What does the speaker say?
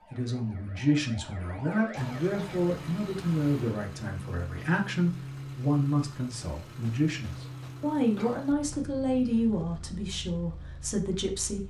It is only magicians who know that, and therefore, in order to know the right time for every action, one must consult magicians. "Why, what a nice little lady you are, to be sure," said the gypsy,